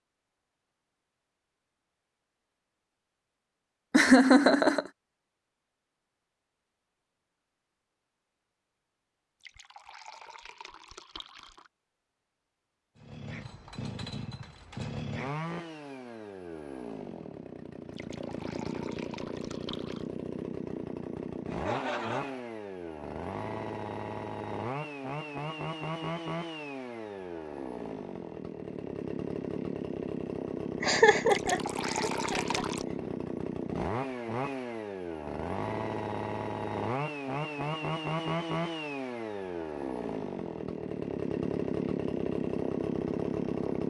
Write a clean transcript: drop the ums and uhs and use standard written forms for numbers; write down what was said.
(no speech)